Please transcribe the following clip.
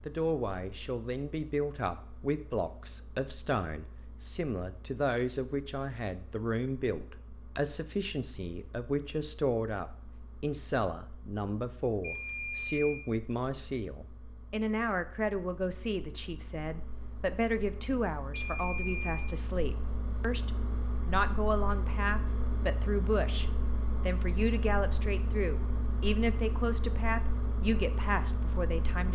The doorway shall then be built up with blocks of stone similar to those of which I had the room built, a sufficiency of which are stored up in cellar number 4, sealed with my seal." "In an hour Credo will go see," the chief said, "but better give 2 hours for all to be fast asleep. First, not go along path, but through bush. Then for you to gallop straight through. Even if they close to path, you get past before they time